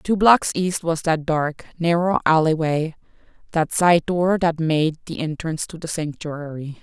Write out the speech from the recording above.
2 blocks east was that dark, narrow alleyway, that side door that made the entrance to the sanctuary.